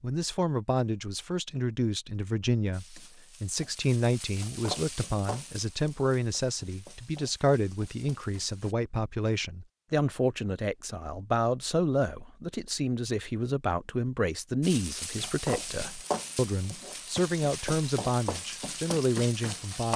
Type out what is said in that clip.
When this form of bondage was first introduced into Virginia in 1619, it was looked upon as a temporary necessity to be discarded with the increase of the white population. The unfortunate exile bowed so low that it seemed as if he was about to embrace the knees of his protector. Children serving out terms of bondage, generally ranging from 5